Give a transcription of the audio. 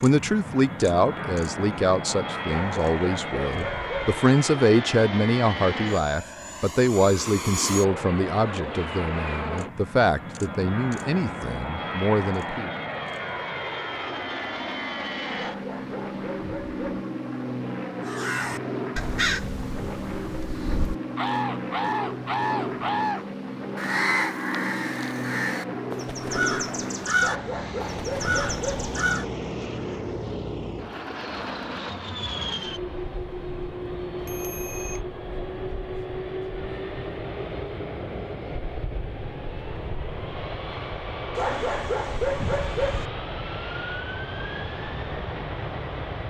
When the truth leaked out, as leak out such things always will, the friends of H had many a hearty laugh, but they wisely concealed from the object of their merriment the fact that they knew anything more than a peep.